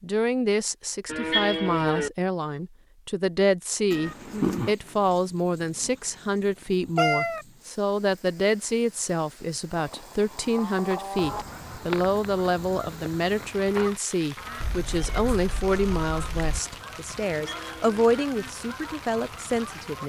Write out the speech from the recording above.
During this 65 miles airline to the Dead Sea, it falls more than 600 feet more, so that the Dead Sea itself is about 1,300 feet below the level of the Mediterranean Sea, which is only 40 miles west. The stairs, avoiding with super-developed sensitiveness